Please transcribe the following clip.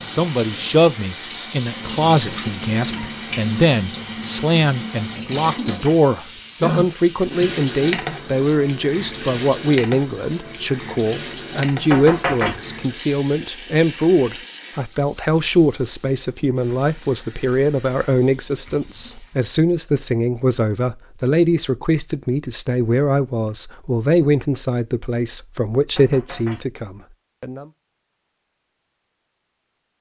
Somebody shoved me in the closet, he gasped, and then slammed and locked the door. Not unfrequently, indeed, they were induced by what we in England should call undue influence, concealment, and fraud. I felt how short a space of human life was the period of our own existence. As soon as the singing was over, the ladies requested me to stay where I was, while they went inside the place from which it had seemed to come.